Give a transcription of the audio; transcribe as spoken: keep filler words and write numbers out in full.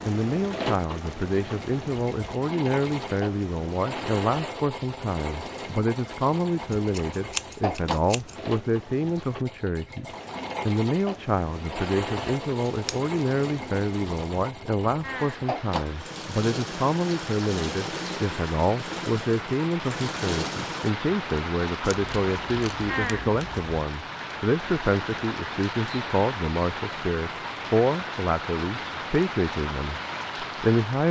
In the male child, the predaceous interval is ordinarily fairly long and lasts for some time, but it is commonly terminated, if at all, with the attainment of maturity. In the male child, the predaceous interval is ordinarily fairly long and lasts for some time, but it is commonly terminated, if at all, with the attainment of maturity. In cases where the predatory activity is a collective one, this propensity is frequently called the martial spirit, or, latterly, patriotism. In the higher